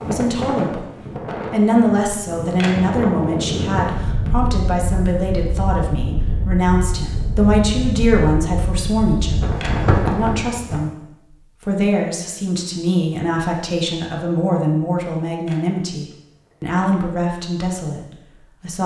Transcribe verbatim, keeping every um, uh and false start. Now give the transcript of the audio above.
was intolerable, and none the less so that in another moment she had, prompted by some belated thought of me, renounced him, though my two dear ones had forsworn each other. I could not trust them, for theirs seemed to me an affectation of a more than mortal magnanimity. And Alan bereft and desolate,